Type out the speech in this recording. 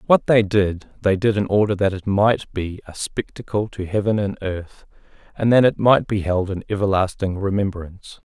What they did in order that it might be a spectacle to heaven and earth, and that it might be held in everlasting remembrance.